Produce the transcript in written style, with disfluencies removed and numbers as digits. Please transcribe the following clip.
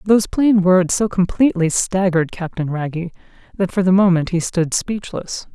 Those plain words so completely staggered Captain Wragge that for the moment he stood speechless,